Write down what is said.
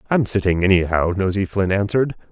"I'm sitting anyhow," Nosey Flynn answered.